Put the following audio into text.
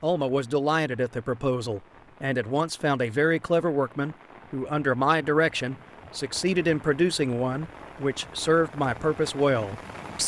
Alma was delighted at the proposal, and at once found a very clever workman who, under my direction, succeeded in producing one which served my purpose well.